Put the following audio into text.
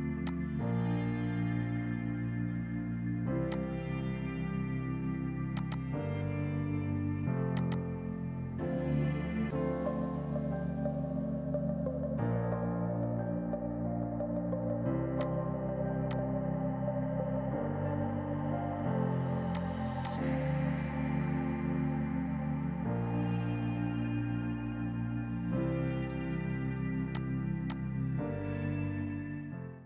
(no speech)